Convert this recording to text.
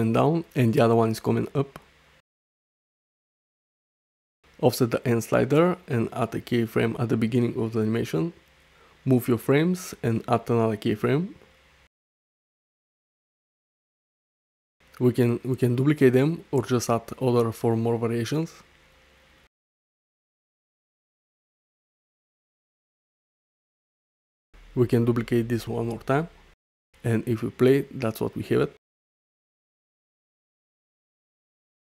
and down, and the other one is coming up. Offset the end slider and add a keyframe at the beginning of the animation. Move your frames and add another keyframe. We can duplicate them or just add other for more variations. We can duplicate this one more time, and if we play, that's what we have it.